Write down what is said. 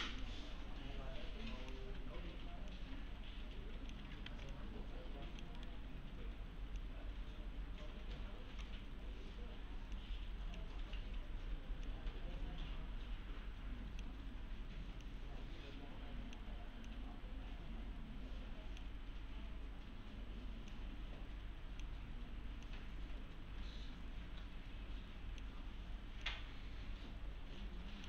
(no speech)